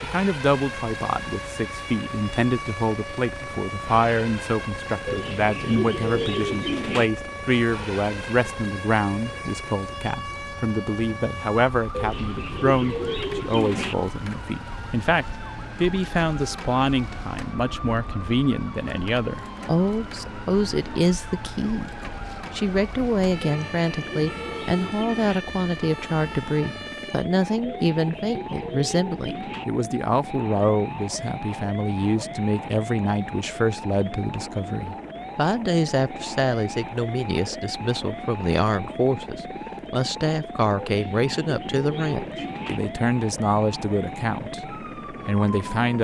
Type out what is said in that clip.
A kind of double tripod with 6 feet intended to hold a plate before the fire and so constructed that in whatever position it was placed, 3 of the legs rest on the ground is called a cat, from the belief that however a cat may be thrown, she always falls on her feet. In fact, Bibi found the spawning time much more convenient than any other. Oh, suppose it is the key. She raked away again frantically and hauled out a quantity of charred debris, but nothing even faintly resembling. It was the awful row this happy family used to make every night which first led to the discovery. 5 days after Sally's ignominious dismissal from the armed forces, a staff car came racing up to the ranch. They turned this knowledge to good account, and when they find